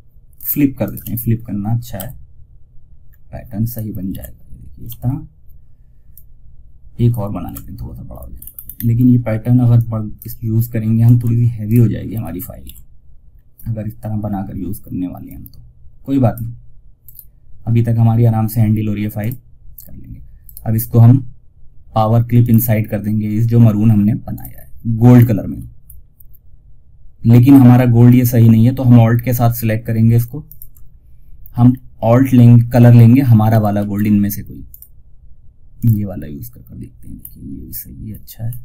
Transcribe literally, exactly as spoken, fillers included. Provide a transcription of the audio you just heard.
Flip कर देते हैं, फ्लिप करना अच्छा है, पैटर्न सही बन जाएगा। ये देखिए इस तरह, एक और बना लेते हैं, थोड़ा सा बड़ा हो जाएगा, लेकिन ये पैटर्न अगर यूज़ करेंगे हम थोड़ी सी हैवी हो जाएगी हमारी फाइल, अगर इस तरह बनाकर यूज़ करने वाले हैं हम, तो कोई बात नहीं, अभी तक हमारी आराम से हैंडल हो रही है फाइल, कर लेंगे। अब इसको हम पावर क्लिप इनसाइड कर देंगे, इस जो मरून हमने बनाया है गोल्ड कलर में, लेकिन हमारा गोल्ड ये सही नहीं है, तो हम ऑल्ट के साथ सिलेक्ट करेंगे इसको, हम ऑल्ट लेंगे, कलर लेंगे हमारा वाला गोल्ड, इनमें से कोई ये वाला यूज कर कर देखते हैं। देखिए ये भी सही है, अच्छा है।